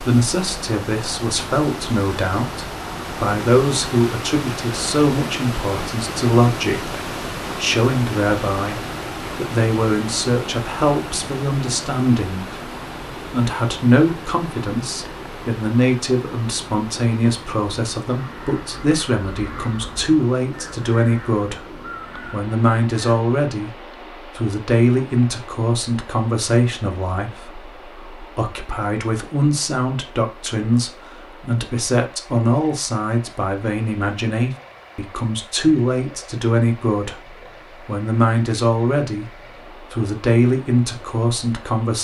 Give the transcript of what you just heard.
The necessity of this was felt, no doubt, by those who attributed so much importance to logic, showing thereby that they were in search of helps for the understanding, and had no confidence in the native and spontaneous process of them. But this remedy comes too late to do any good, when the mind is already, through the daily intercourse and conversation of life, occupied with unsound doctrines and beset on all sides by vain imagination. It comes too late to do any good, when the mind is already, through the daily intercourse and conversation